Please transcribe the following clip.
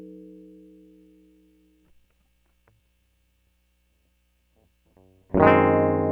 (no speech)